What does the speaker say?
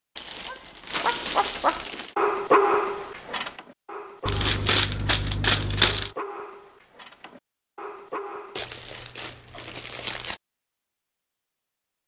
(no speech)